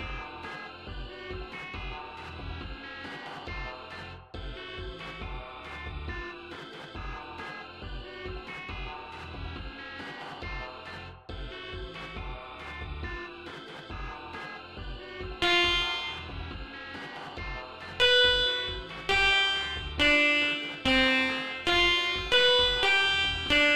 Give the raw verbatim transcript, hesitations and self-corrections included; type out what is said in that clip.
(no speech)